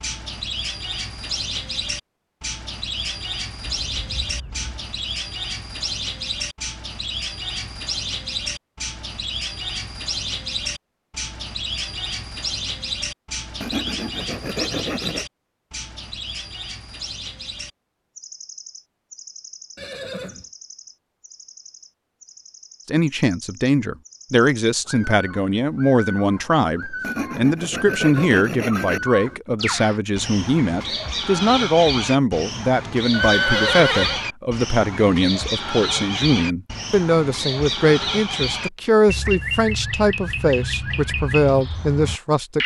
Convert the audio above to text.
Any chance of danger. There exists in Patagonia more than one tribe, and the description here given by Drake of the savages whom he met does not at all resemble that given by Pigafetta of the Patagonians of Port St. Julien. I've been noticing with great interest the curiously French type of face which prevailed in this rustic